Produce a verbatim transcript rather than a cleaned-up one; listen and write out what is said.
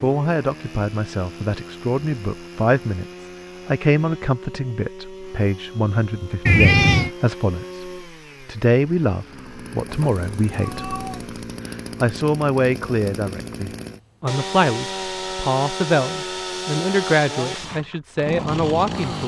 Before I had occupied myself with that extraordinary book for five minutes, I came on a comforting bit, page one hundred fifty-eight, as follows. Today we love what tomorrow we hate. I saw my way clear directly. On the flyleaf, Paul Savelli, an undergraduate, I should say, on a walking tour.